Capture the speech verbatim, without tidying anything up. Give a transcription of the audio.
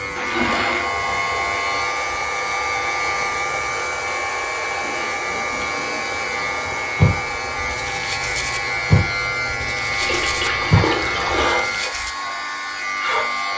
(no speech)